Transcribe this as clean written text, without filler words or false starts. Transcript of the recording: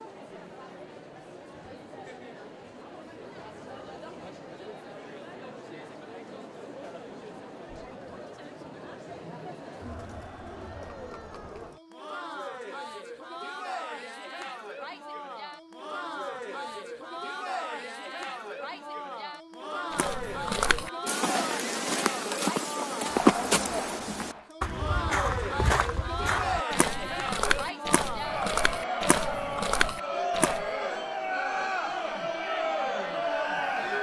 (no speech)